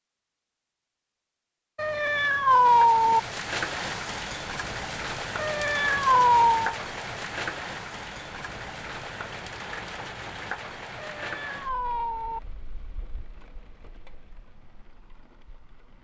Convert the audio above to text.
(no speech)